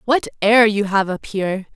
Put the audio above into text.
What air you have up here!